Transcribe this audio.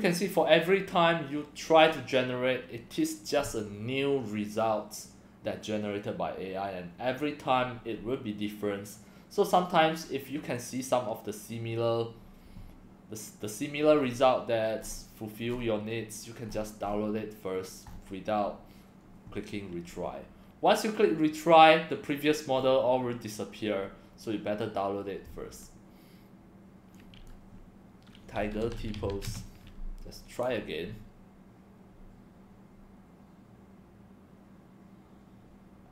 You can see for every time you try to generate, it is just a new result that generated by AI, and every time it will be different. So sometimes if you can see some of the similar result that fulfill your needs, you can just download it first without clicking retry. Once you click retry, the previous model all will disappear, so you better download it first. Tiger T-pose. Let's try again.